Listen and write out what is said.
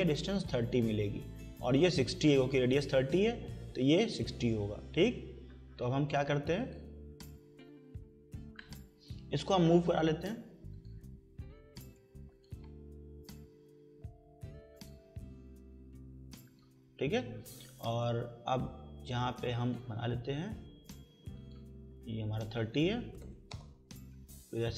Distance 30 मिलेगी और ये 60 है क्योंकि रेडियस 30 है तो ये 60 होगा। ठीक, तो अब हम क्या करते हैं, इसको हम मूव करा लेते हैं। ठीक है, और अब यहाँ पे हम बना लेते हैं, ये हमारा 30 है, तो